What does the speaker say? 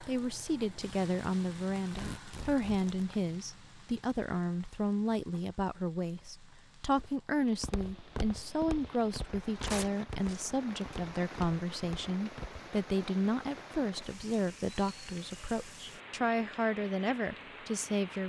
They were seated together on the veranda, her hand in his, the other arm thrown lightly about her waist, talking earnestly and so engrossed with each other and the subject of their conversation that they did not at first observe the doctor's approach. "Try harder than ever to save your